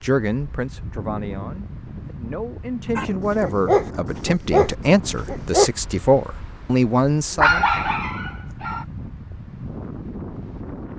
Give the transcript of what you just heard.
Jurgen, Prince Trevannion, had no intention whatever of attempting to answer the 64. Only one sudden